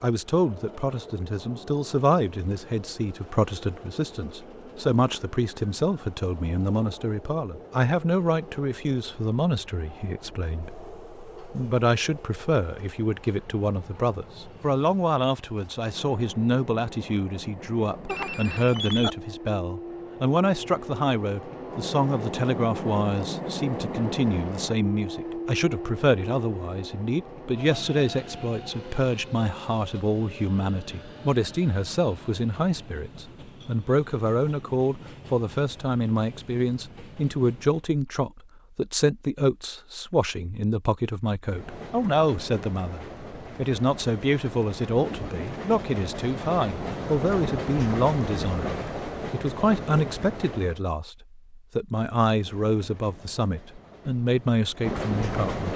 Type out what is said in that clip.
I was told that Protestantism still survived in this head seat of Protestant resistance. So much the priest himself had told me in the monastery parlour. I have no right to refuse for the monastery, he explained. But I should prefer if you would give it to one of the brothers. For a long while afterwards I saw his noble attitude as he drew up and heard the note of his bell. And when I struck the high road, the song of the telegraph wires seemed to continue the same music. I should have preferred it otherwise, indeed, but yesterday's exploits had purged my heart of all humanity. Modestine herself was in high spirits, and broke of her own accord, for the first time in my experience, into a jolting trot that sent the oats swashing in the pocket of my coat. "Oh no," said the mother, "it is not so beautiful as it ought to be. Look, it is too fine." Although it had been long desired, it was quite unexpectedly at last that my eyes rose above the summit and made my escape from the apartment.